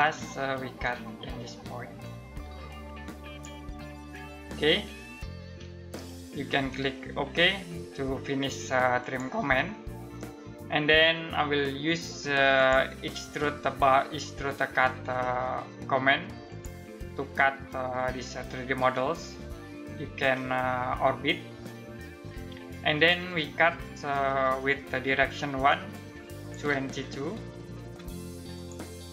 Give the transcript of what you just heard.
as we cut in this point. Okay, you can click OK to finish trim command, and then I will use extrude cut command to cut these 3D models. You can orbit, and then we cut with the direction 1, 22.